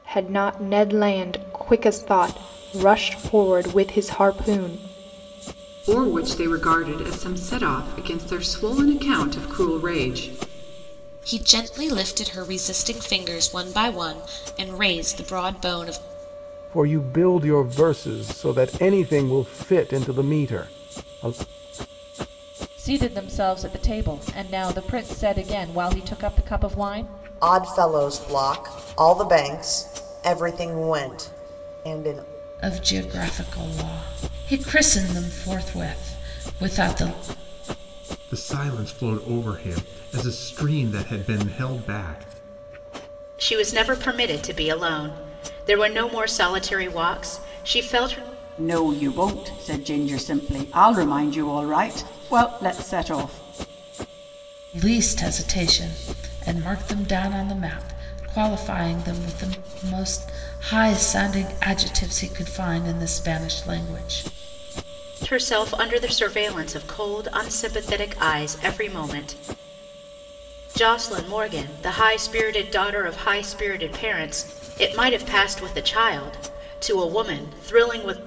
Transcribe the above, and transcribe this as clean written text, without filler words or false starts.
had not Ned Land, quick as thought, rushed forward with his harpoon, or which they regarded as some set-off against their swollen account of cruel rage. He gently lifted her resisting fingers one by one, and raised the broad bone of... For you build your verses so that anything will fit into the meter. Seated themselves at the table, and now the prince said again while he took up the cup of wine, Odd fellows flock, all the banks, everything went, and in... of geographical law. He christened them forthwith, without the... The silence flowed over him as a stream that had been held back. She was never permitted to be alone. There were no more solitary walks. She felt her... No, you won't, said Ginger simply. I'll remind you all right. Well, let's set off. Least hesitation, and mark them down on the map, qualifying them with the most high-sounding adjectives he could find in the Spanish language. Herself under the surveillance of cold, unsympathetic eyes every moment. Jocelyn Morgan, the high-spirited daughter of high-spirited parents, it might have passed with a child. To a woman, thrilling with